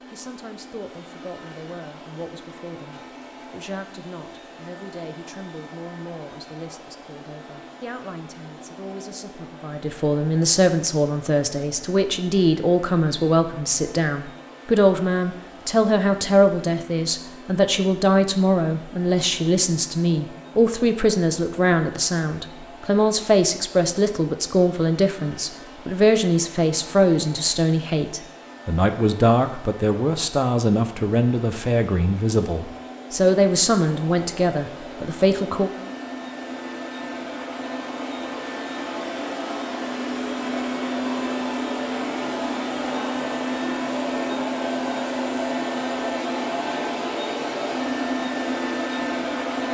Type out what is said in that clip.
He sometimes thought they forgot where they were and what was before them. But Jacques did not, and every day he trembled more and more as the list was called over. The outlying tenants had always a supper provided for them in the servants' hall on Thursdays, to which, indeed, all comers were welcome to sit down. "Good old man, tell her how terrible death is, and that she will die tomorrow, unless she listens to me." All three prisoners looked round at the sound. Clement's face expressed little but scornful indifference, but Virginie's face froze into stony hate. The night was dark, but there were stars enough to render the fair green visible. So they were summoned and went together, but the fatal call...